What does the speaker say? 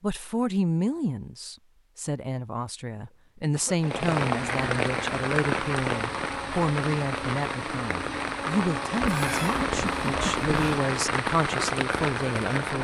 "But 40 millions, said Anne of Austria, in the same tone as that in which, at a later period, poor Marie Antoinette replied, "You will tell me as much," which Louis was unconsciously folding an unfolded